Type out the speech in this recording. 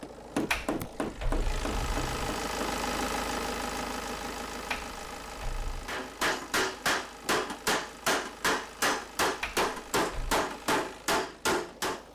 (no speech)